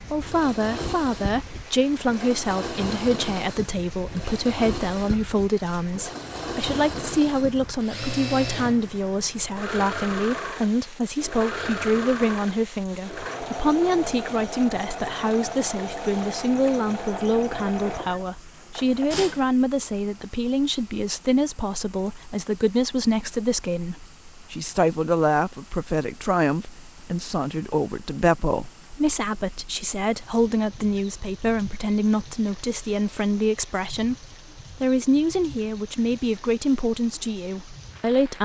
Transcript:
"Oh, father, father!" Jane flung herself into her chair at the table and put her head down on her folded arms. "I should like to see how it looks on that pretty white hand of yours," he said laughingly, and as he spoke he drew the ring on her finger. Upon the antique writing desk that housed the safe burned a single lamp of low candle power. She had heard her grandmother say that the peeling should be as thin as possible, as the goodness was next to the skin. She stifled a laugh of prophetic triumph and sauntered over to Beppo. "Miss Abbott," she said, holding out the newspaper and pretending not to notice the unfriendly expression, "there is news in here which may be of great importance to you." Violet